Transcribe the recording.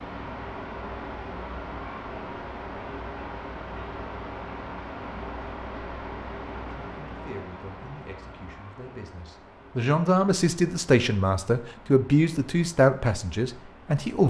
The gendarme assisted the station master to abuse the two stout passengers, and he also